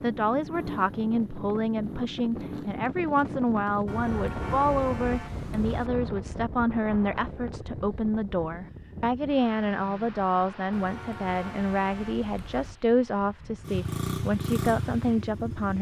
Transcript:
The dollies were talking and pulling and pushing, and every once in a while one would fall over and the others would step on her in their efforts to open the door. Raggedy Ann and all the dolls then went to bed, and Raggedy had just dozed off to sleep when she felt something jump upon her.